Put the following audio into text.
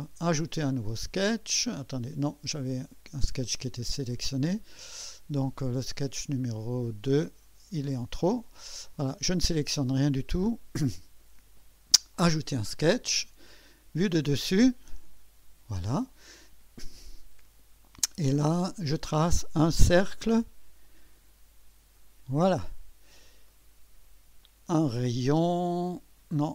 ajouter un nouveau sketch. Attendez, non, j'avais un sketch qui était sélectionné. Donc le sketch numéro 2, il est en trop. Voilà, je ne sélectionne rien du tout. Ajouter un sketch. Vue de dessus. Voilà. Et là, je trace un cercle. Voilà. Un rayon. Non,